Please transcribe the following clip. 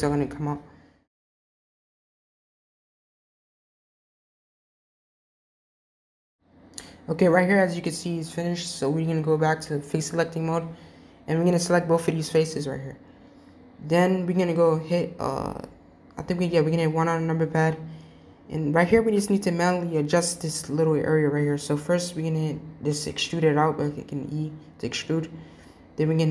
கவனிக்கமா. Okay, right here as you can see is finished, so we're going to go back to face selecting mode and we're going to select both of these faces right here. Then we're going to go hit we're going to hit 1 on a number pad, and right here we just need to manually adjust this little area right here. So first we're going to hit this extrude it out by clicking E to extrude, then we're going to